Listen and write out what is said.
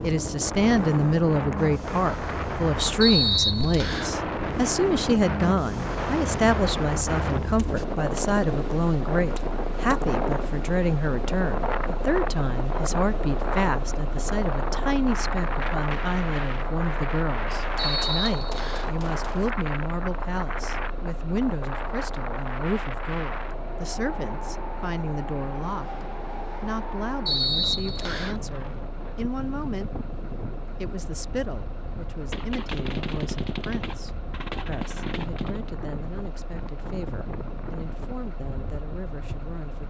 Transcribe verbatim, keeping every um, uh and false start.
It is to stand in the middle of a great park, full of streams and lakes. As soon as she had gone, I established myself in comfort by the side of a glowing grate, happy but for dreading her return. A third time his heart beat fast at the sight of a tiny speck upon the eyelid of one of the girls. "By tonight you must build me a marble palace, with windows of crystal and a roof of gold." The servants, finding the door locked, knocked loudly and received her answer in one moment. It was the spittle, which was imitating the voice of the Prince. Yes, he had granted them an unexpected favour, and informed them that a river should run for